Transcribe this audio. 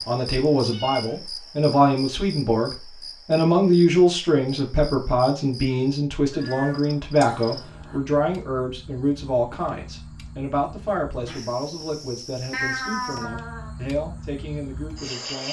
On the table was a Bible and a volume of Swedenborg, and among the usual strings of pepper pods and beans and twisted long green tobacco were drying herbs and roots of all kinds, and about the fireplace were bottles of liquids that had been stewed from them, Hale taking in the group with his glance